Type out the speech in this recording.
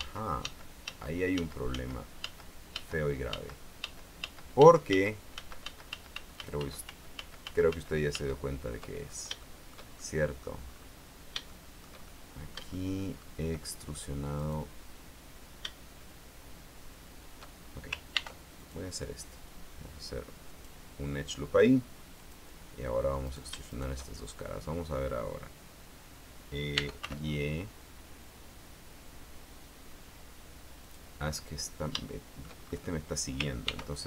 Ahí hay un problema feo y grave. Porque creo que usted ya se dio cuenta de que es cierto. Aquí extrusionado. Ok, voy a hacer esto. Voy a hacer un edge loop ahí. Y ahora vamos a extrusionar estas dos caras. Vamos a ver ahora. Es que este me está siguiendo, entonces